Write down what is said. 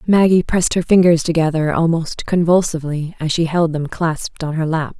Maggie pressed her fingers together almost convulsively as she held them clasped on her lap.